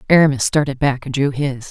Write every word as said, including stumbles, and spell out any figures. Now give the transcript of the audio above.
Aramis started back and drew his